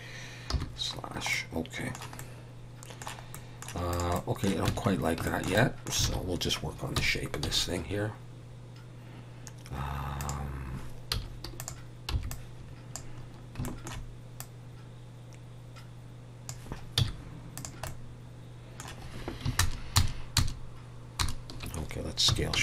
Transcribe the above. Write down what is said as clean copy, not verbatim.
Okay. Okay, I don't quite like that yet, so we'll just work on the shape of this thing here. Okay, let's scale